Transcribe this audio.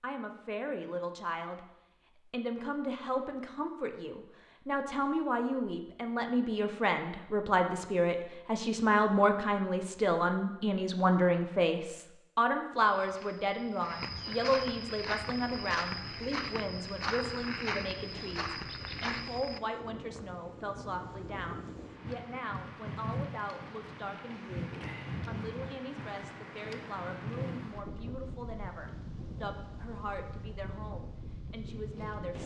I am a fairy, little child, and am come to help and comfort you. Now tell me why you weep, and let me be your friend," replied the spirit, as she smiled more kindly still on Annie's wondering face. Autumn flowers were dead and gone, yellow leaves lay rustling on the ground, bleak winds went whistling through the naked trees, and cold white winter snow fell softly down. Yet now, when all without looked dark and blue, on little Annie's breast the fairy flower bloomed more beautiful than ever, dubbed her heart to be their home, and she was now their